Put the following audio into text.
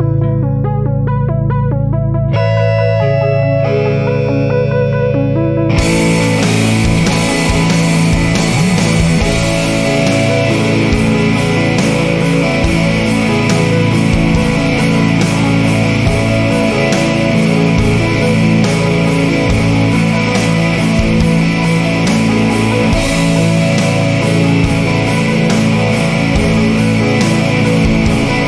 (no speech)